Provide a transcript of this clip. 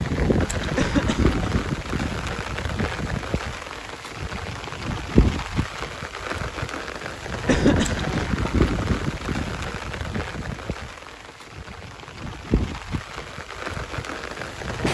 (no speech)